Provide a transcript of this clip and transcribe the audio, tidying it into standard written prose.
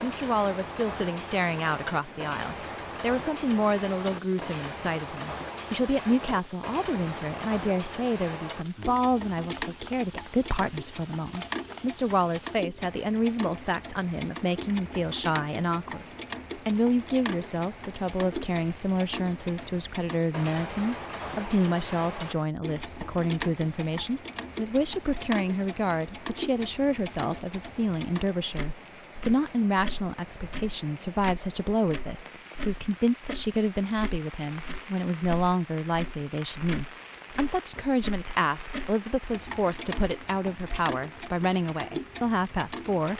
Mr. Waller was still sitting staring out across the aisle. There was something more than a little gruesome in the sight of him. "We shall be at Newcastle all the winter, and I dare say there will be some balls, and I will take care to get good partners for them all." Mr. Waller's face had the unreasonable effect on him of making him feel shy and awkward. "And will you give yourself the trouble of carrying similar assurances to his creditors in Meryton, of whom I shall subjoin a list according to his information?" With wish of procuring her regard, which she had assured herself of his feeling in Derbyshire, could not in rational expectation survive such a blow as this. She was convinced that she could have been happy with him when it was no longer likely they should meet. On such encouragement to ask, Elizabeth was forced to put it out of her power by running away. Till 4:30,